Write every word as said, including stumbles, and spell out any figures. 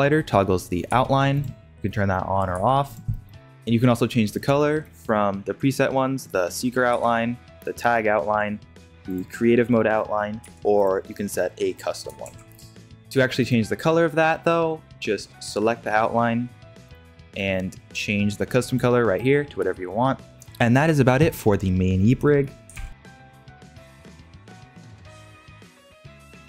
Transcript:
Slider toggles the outline. You can turn that on or off. And you can also change the color from the preset ones, the seeker outline, the tag outline, the creative mode outline, or you can set a custom one. To actually change the color of that though, just select the outline and change the custom color right here to whatever you want. And that is about it for the main Yeep rig.